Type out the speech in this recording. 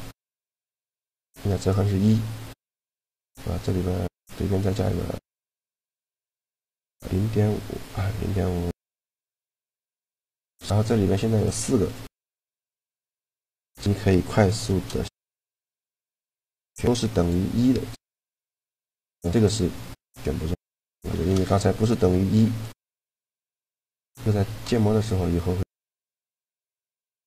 你看折痕是1，啊，这里边对边再加一个0.5啊，0.5，然后这里边现在有4个，你可以快速的都是等于1的，这个是选不中，因为刚才不是等于1，就在建模的时候以后会